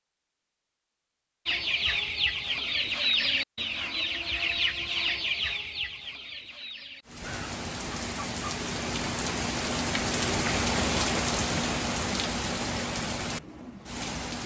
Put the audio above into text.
(no speech)